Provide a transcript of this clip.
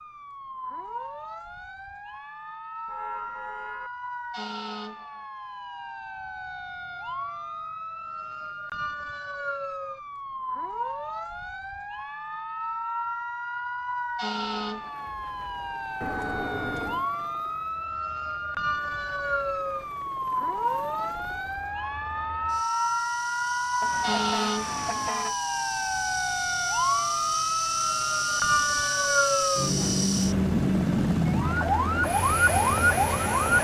(no speech)